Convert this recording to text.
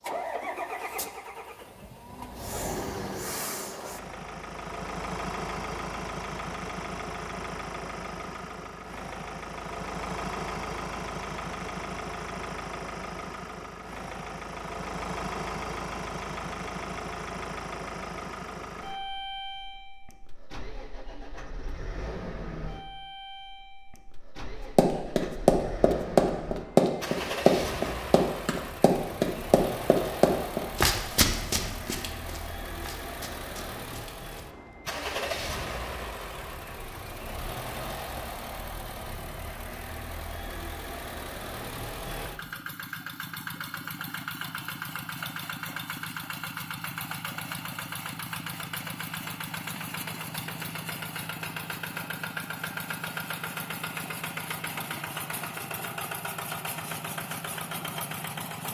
(no speech)